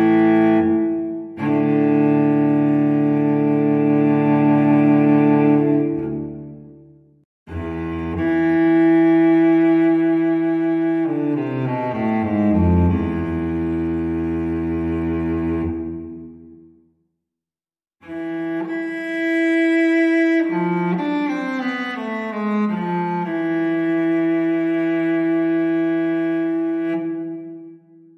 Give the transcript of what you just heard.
(no speech)